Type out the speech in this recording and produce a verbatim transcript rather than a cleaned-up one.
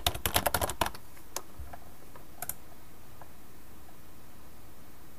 (no speech)